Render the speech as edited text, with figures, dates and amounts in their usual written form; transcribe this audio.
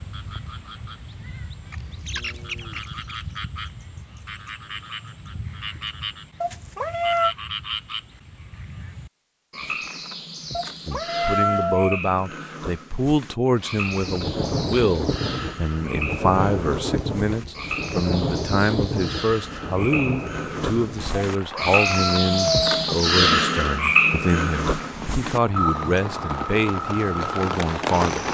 Mm, putting the boat about, they pulled towards him with a will, and in 5 or 6 minutes from the time of his first halloo, two of the sailors hauled him in over the stern within him. He thought he would rest and bathe here before going farther,